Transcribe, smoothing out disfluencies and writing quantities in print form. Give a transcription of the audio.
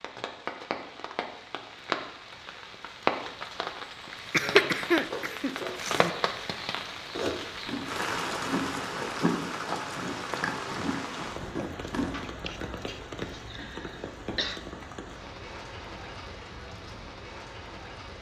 (no speech)